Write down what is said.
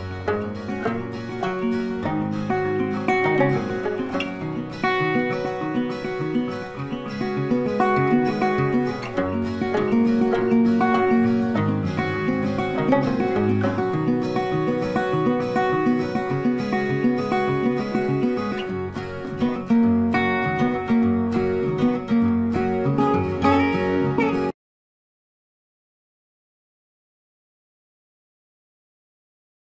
(no speech)